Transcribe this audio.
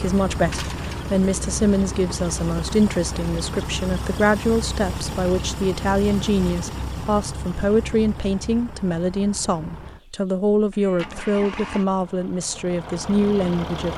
is much better, and Mr. Symonds gives us a most interesting description of the gradual steps by which the Italian genius passed from poetry and painting to melody and song, till the whole of Europe thrilled with the marvel and mystery of this new language of